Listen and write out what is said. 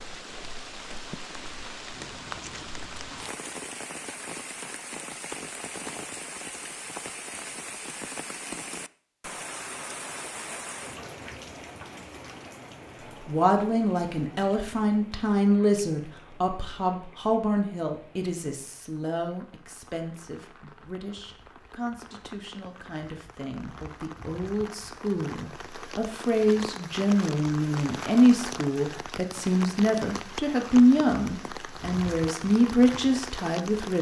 Waddling like an elephantine lizard up Holborn Hill, it is a slow, expensive, British, constitutional kind of thing of the old school, a phrase generally meaning any school that seems never to have been young, and wears knee breeches tied with ribbons.